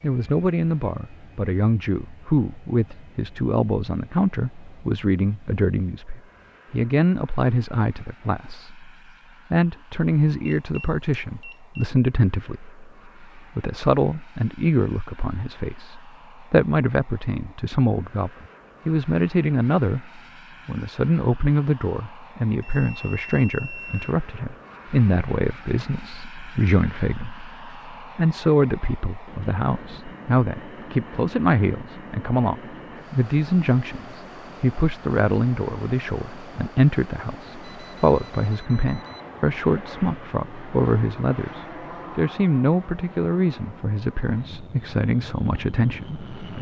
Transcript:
There was nobody in the bar but a young Jew, who, with his 2 elbows on the counter, was reading a dirty newspaper. He again applied his eye to the glass, and, turning his ear to the partition, listened attentively, with a subtle and eager look upon his face, that might have appertained to some old goblin. He was meditating another, when the sudden opening of the door and the appearance of a stranger interrupted him. "In that way of business," rejoined Fagin. "And so are the people of the house. Now then, keep close at my heels, and come along." With these injunctions, he pushed the rattling door with his shoulder, and entered the house, followed by his companion. A short smock frock over his leathers, there seemed no particular reason for his appearance exciting so much attention.